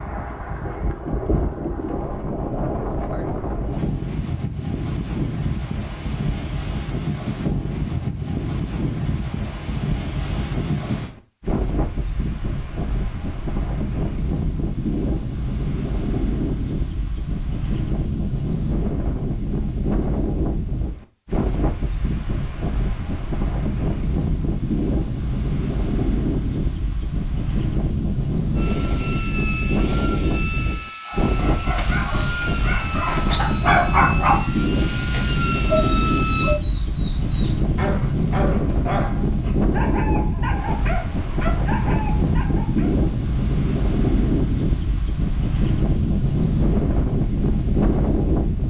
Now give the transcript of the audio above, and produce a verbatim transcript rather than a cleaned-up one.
Sorry.